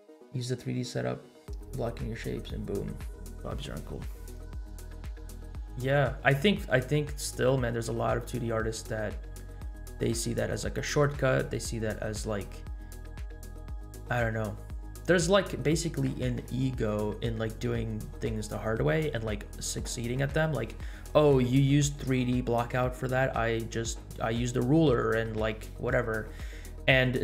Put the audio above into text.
Use the 3D setup, blocking your shapes, and boom, Bobby's are uncool. Yeah, I think still, man, there's a lot of 2D artists that they see that as like a shortcut. They see that as like, I don't know. There's like basically an ego in like doing things the hard way and like succeeding at them. Like, oh, you used 3D block out for that. I used a ruler and like whatever. And